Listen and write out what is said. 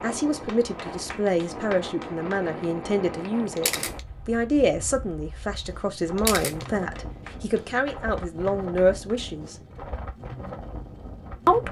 as he was permitted to display his parachute in the manner he intended to use it. The idea suddenly flashed across his mind that he could carry out his long-nursed wishes.